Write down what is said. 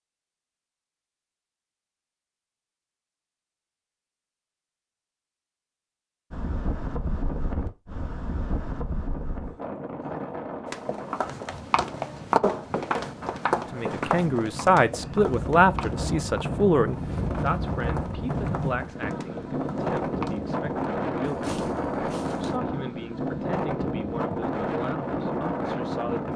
Kangaroo's side split with laughter to see such foolery. Dot's friend peeped at the blacks acting with contempt to be expected of real people. Who saw human beings pretending to be one of those little animals. Officers saw that the